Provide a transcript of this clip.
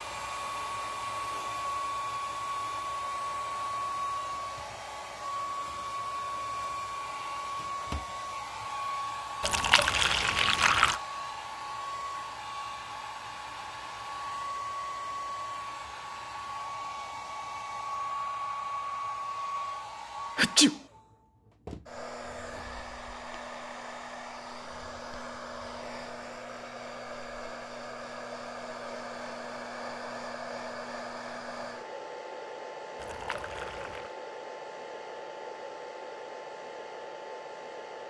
(no speech)